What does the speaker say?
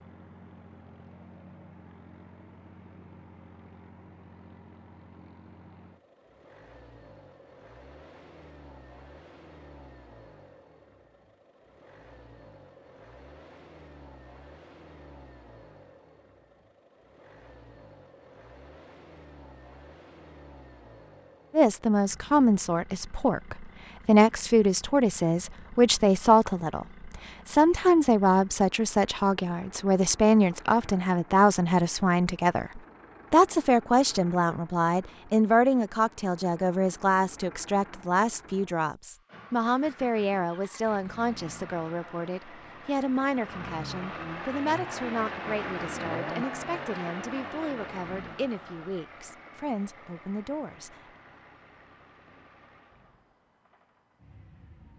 The most common sort is pork. The next food is tortoises, which they salt a little. Sometimes they rob such or such hog yards, where the Spaniards often have 1,000 head of swine together. "That's a fair question," Blount replied, inverting a cocktail jug over his glass to extract the last few drops. Mohammed Ferriera was still unconscious, the girl reported. He had a minor concussion, but the medics were not greatly disturbed and expected him to be fully recovered in a few weeks. Friends opened the doors.